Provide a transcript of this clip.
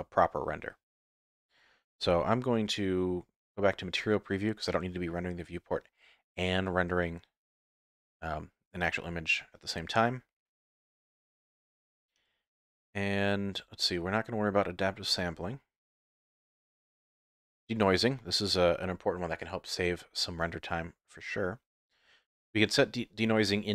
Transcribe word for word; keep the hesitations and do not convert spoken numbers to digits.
a proper render. So I'm going to go back to Material Preview because I don't need to be rendering the viewport and rendering um, an actual image at the same time. And let's see, we're not going to worry about adaptive sampling. Denoising, this is a, an important one that can help save some render time for sure. We can set de denoising in